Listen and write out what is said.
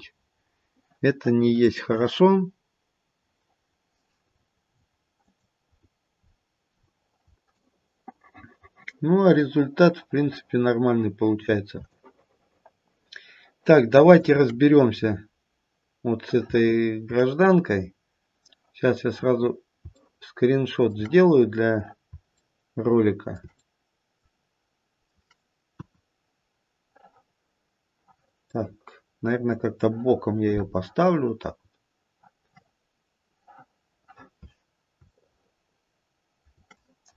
есть. Это не есть хорошо. Ну, а результат, в принципе, нормальный получается. Так, давайте разберемся вот с этой гражданкой. Сейчас я сразу скриншот сделаю для ролика. Так, наверное, как-то боком я ее поставлю. Так.